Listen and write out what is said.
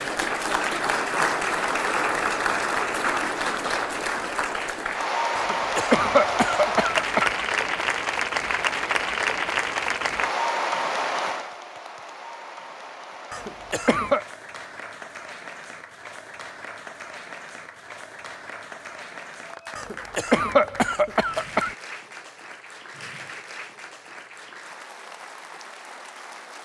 (no speech)